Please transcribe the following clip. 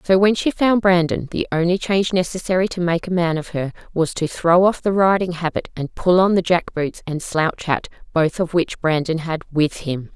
For when she found Brandon, the only change necessary to make a man of her was to throw off the riding habit and pull on the jackboots and slouch hat, both of which Brandon had with him.